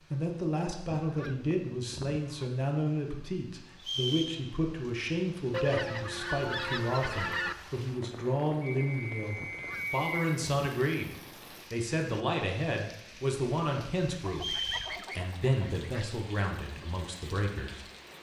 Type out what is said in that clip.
And then the last battle that he did was slaying Sir Nano le Petit, the which he put to a shameful death in despite of King Arthur, for he was drawn limb-healed. Father and son agreed. They said the light ahead was the one on Kent's group, and then the vessel grounded amongst the breakers.